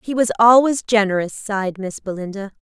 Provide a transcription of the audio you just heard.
He was always generous, sighed Miss Belinda.